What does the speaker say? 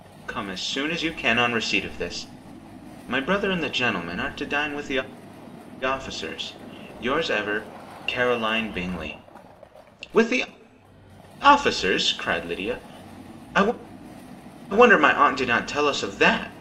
Come as soon as you can on receipt of this. My brother and the gentleman are to dine with the officers. Yours ever, Caroline Bingley. With the officers? Cried Lydia. I wonder my aunt did not tell us of that.